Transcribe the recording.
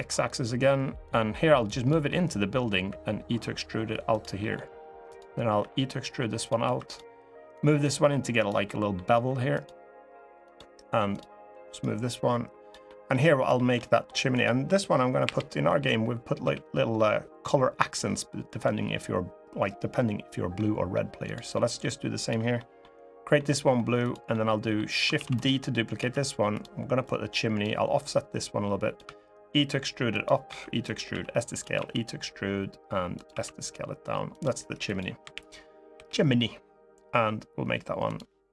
x-axis again, and here I'll just move it into the building and E to extrude it out to here. Then I'll E to extrude this one out, move this one in to get like a little bevel here, and just move this one. And here I'll make that chimney, and this one I'm going to put in our game. We've put like little color accents depending if you're blue or red player. So let's just do the same here. Create this one blue, and then I'll do Shift D to duplicate this one. I'm going to put a chimney. I'll offset this one a little bit. E to extrude it up, E to extrude, S to scale, E to extrude, and S to scale it down. That's the chimney. And we'll make that one